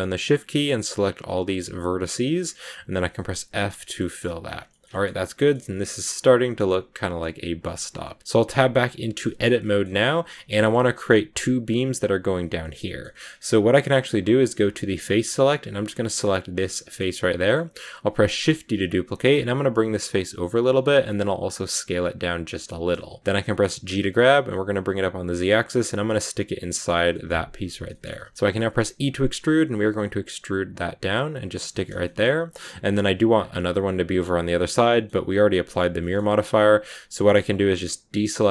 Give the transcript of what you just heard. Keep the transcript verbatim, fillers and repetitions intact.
and the shift key and select all these vertices, and then I can press F to fill that. All right, that's good. And this is starting to look kind of like a bus stop. So I'll tab back into edit mode now, and I want to create two beams that are going down here. So what I can actually do is go to the face select, and I'm just going to select this face right there. I'll press shift D to duplicate, and I'm going to bring this face over a little bit, and then I'll also scale it down just a little. Then I can press G to grab, and we're going to bring it up on the Z axis, and I'm going to stick it inside that piece right there. So I can now press E to extrude, and we're going to extrude that down and just stick it right there. And then I do want another one to be over on the other side, but we already applied the mirror modifier. So what I can do is just deselect